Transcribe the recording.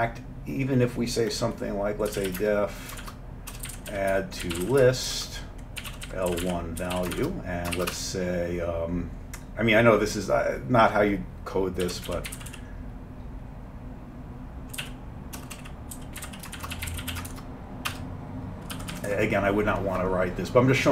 even if we say something like, let's say def add to list L1 value, and let's say, I mean, I know this is not how you code this, but again, I would not want to write this, but I'm just showing